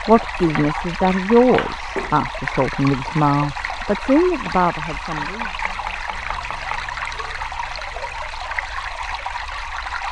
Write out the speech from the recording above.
What goodness is that of yours? Asked the sultan with a smile, but seeing that the barber had some reason